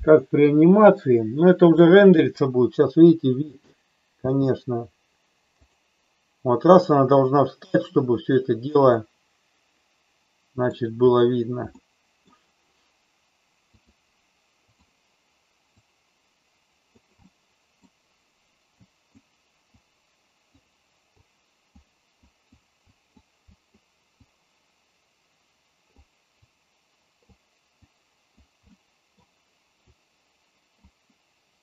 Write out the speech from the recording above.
как при анимации. Но это уже рендериться будет. Сейчас видите, конечно. Вот раз она должна встать, чтобы все это дело, значит, было видно.